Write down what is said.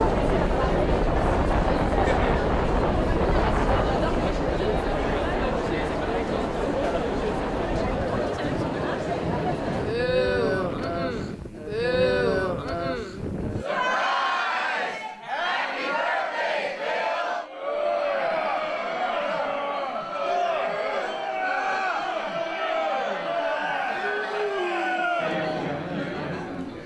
(no speech)